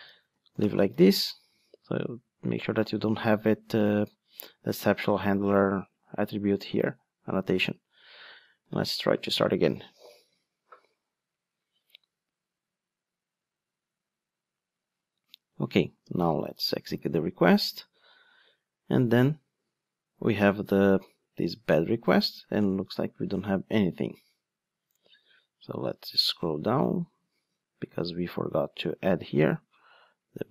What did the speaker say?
leave like this. So make sure that you don't have it the exceptional handler attribute here, annotation. Let's try to start again. Okay, now let's execute the request, and then we have this bad request, and looks like we don't have anything. So let's scroll down, because we forgot to add here